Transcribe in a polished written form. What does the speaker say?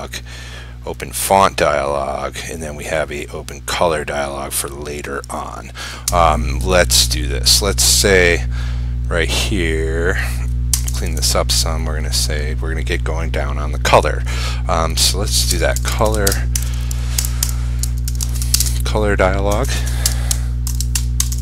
open font dialog, and then we have a open color dialog for later on. Let's do this. Let's say right here, clean this up some, we're going to get going down on the color. So let's do that color dialog.